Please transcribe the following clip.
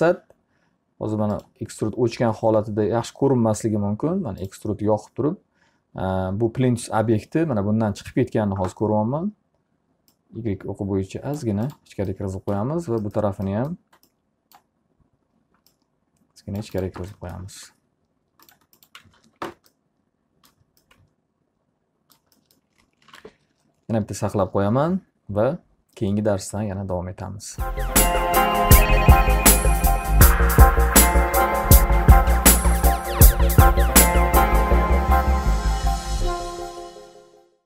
maqsad hozir mana ekstrud o'chgan holatida yaxshi ko'rinmasligi mumkin. Mana ekstrud yoqib turib, bu plintus obyekti mana bundan chiqib ketganini hozir ko'ryapman. Y o'qi bo'yicha ozgina ichkariga kirgizib qo'yamiz va bu tarafini ham ozgina ichkariga kirgizib qo'yamiz. Yana bitta saqlab qo'yaman va keyingi darsdan yana davom etamiz.